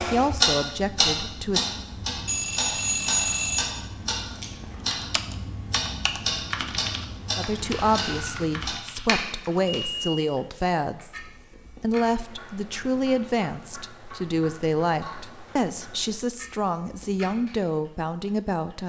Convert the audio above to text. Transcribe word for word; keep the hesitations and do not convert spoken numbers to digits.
He also objected to it. Mother too obviously swept away silly old fads, and left the truly advanced to do as they liked. Yes, she's as strong as a young doe bounding about